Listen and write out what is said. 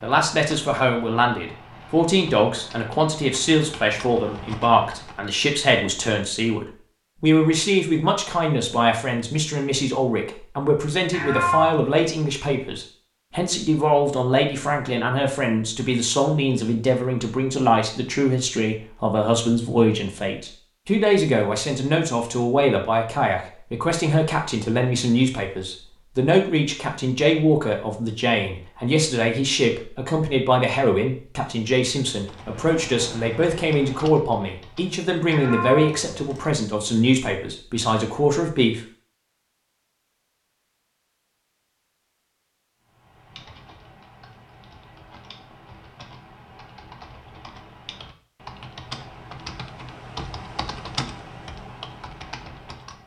The last letters for home were landed. 14 dogs and a quantity of seal's flesh for them embarked, and the ship's head was turned seaward. We were received with much kindness by our friends Mr. and Mrs. Ulrich, and were presented with a file of late English papers. Hence it devolved on Lady Franklin and her friends to be the sole means of endeavouring to bring to light the true history of her husband's voyage and fate. 2 days ago I sent a note off to a whaler by a kayak, requesting her captain to lend me some newspapers. The note reached Captain J. Walker of the Jane, and yesterday his ship, accompanied by the heroine, Captain J. Simpson, approached us, and they both came in to call upon me, each of them bringing the very acceptable present of some newspapers, besides a quarter of beef.